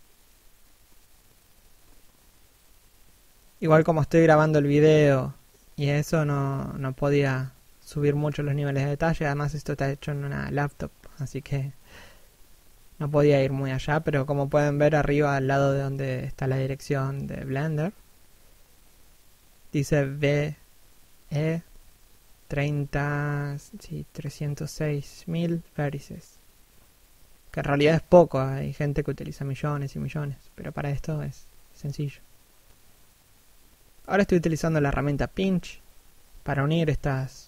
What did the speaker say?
Igual como estoy grabando el video y eso no podía subir mucho los niveles de detalle. Además esto está hecho en una laptop, así que no podía ir muy allá. Pero como pueden ver arriba al lado de donde está la dirección de Blender, dice VE 306.000 vértices, que en realidad es poco. Hay gente que utiliza millones y millones, pero para esto es sencillo. Ahora estoy utilizando la herramienta Pinch para unir estas